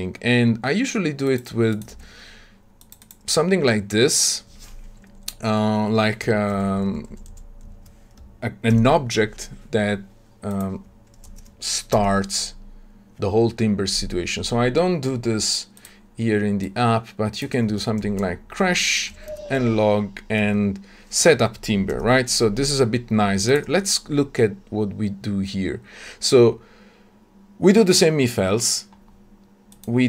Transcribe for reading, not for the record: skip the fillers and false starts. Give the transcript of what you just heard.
And I usually do it with something like this, like an object that starts the whole Timber situation. So I don't do this here in the app, but you can do something like crash and log and set up Timber, right? So this is a bit nicer. Let's look at what we do here. So we do the same if else. We